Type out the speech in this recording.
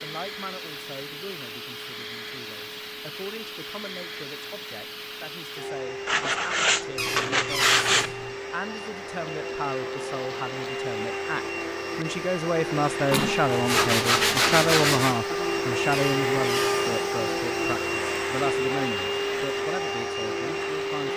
In like manner also the will may be considered in two ways, according to the common nature of its object, that is to say, and as the determinate power of the soul having a determinate act. When she goes away from us, there is a shadow on the table, a shadow on the hearth, and a shadow in the road for first practice. But that's the moment. But whatever be its origin,